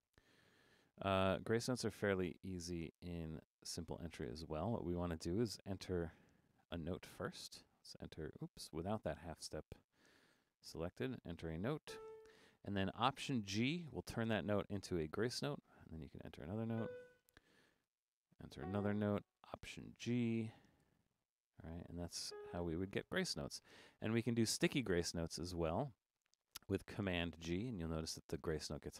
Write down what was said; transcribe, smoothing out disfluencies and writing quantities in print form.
Gray stones are fairly easy in simple entry as well. What we want to do is enter a note first. Let's enter, without that half step selected, enter a note. And then Option G will turn that note into a grace note. And then you can enter another note. Enter another note, Option G. All right, and that's how we would get grace notes. And we can do sticky grace notes as well with Command G, and you'll notice that the grace note gets